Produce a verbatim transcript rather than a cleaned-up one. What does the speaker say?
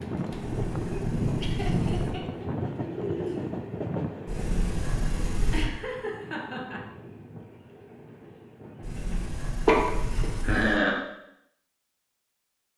(no speech)